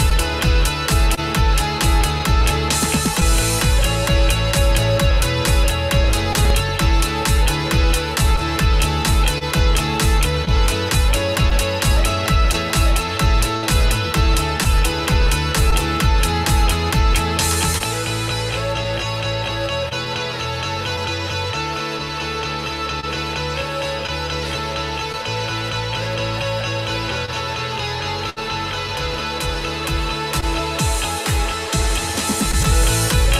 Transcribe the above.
(no speech)